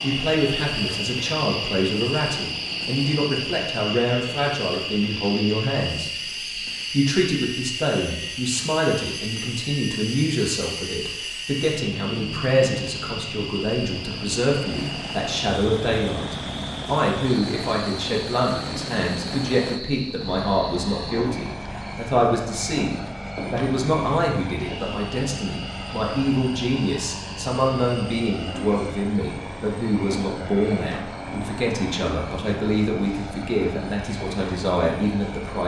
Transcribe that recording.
You play with happiness as a child plays with a rattle, and you do not reflect how rare and fragile it can be holding your hands. You treat it with disdain, you smile at it, and you continue to amuse yourself with it, forgetting how many prayers it has cost your good angel to preserve for you that shadow of daylight. I who, if I had shed blood with his hands, could yet repeat that my heart was not guilty, that I was deceived, that it was not I who did it, but my destiny, my evil genius, some unknown being who dwelt within me, but who was not born there. We forget each other, but I believe that we can forgive, and that is what I desire, even at the price